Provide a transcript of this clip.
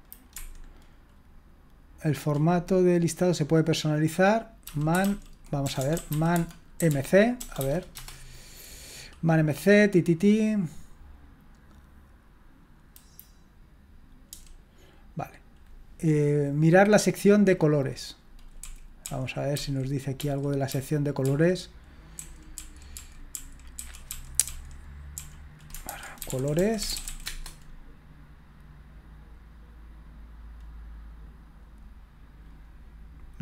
El formato de listado se puede personalizar. Man, vamos a ver, man MC, a ver. Man MC, TTT. Vale. Mirar la sección de colores. Vamos a ver si nos dice aquí algo de la sección de colores. Colores.